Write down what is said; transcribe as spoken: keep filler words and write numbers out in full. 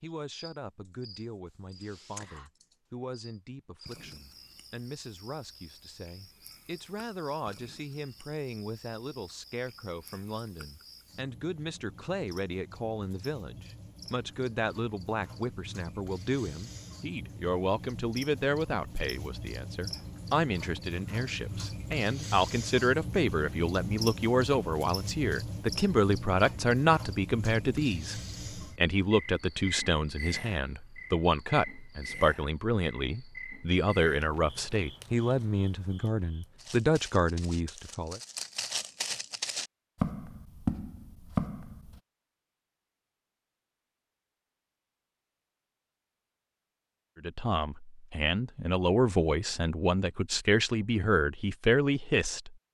He was shut up a good deal with my dear father, who was in deep affliction, and Missus Rusk used to say, "It's rather odd to see him praying with that little scarecrow from London, and good Mister Clay ready at call in the village. Much good that little black whippersnapper will do him." "Indeed, you're welcome to leave it there without pay," was the answer. "I'm interested in airships, and I'll consider it a favor if you'll let me look yours over while it's here. The Kimberley products are not to be compared to these." And he looked at the two stones in his hand, the one cut and sparkling brilliantly, the other in a rough state. He led me into the garden, the Dutch garden we used to call it. To Tom, and in a lower voice and one that could scarcely be heard, he fairly hissed,